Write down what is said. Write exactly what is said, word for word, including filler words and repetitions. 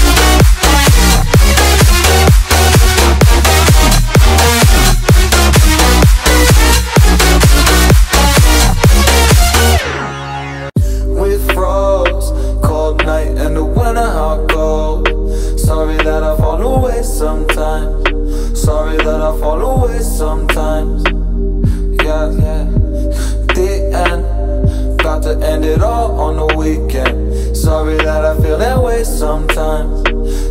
Sometimes, sorry that I fall away sometimes. Yeah, yeah. The end, got to end it all on the weekend. Sorry that I feel that way sometimes.